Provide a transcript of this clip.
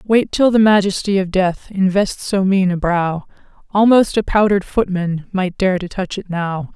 Wait till the majesty of death invests so mean a brow. Almost a powdered footman might dare to touch it now.